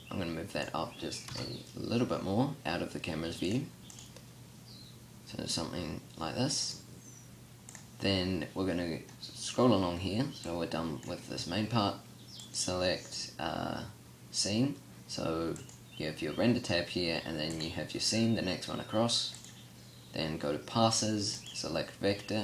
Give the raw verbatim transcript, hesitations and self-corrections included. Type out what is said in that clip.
I'm going to move that up just a little bit more out of the camera's view. So something like this. Then we're going to scroll along here, so we're done with this main part. Select uh, scene, so you have your render tab here, and then you have your scene, the next one across. Then go to passes, select vector,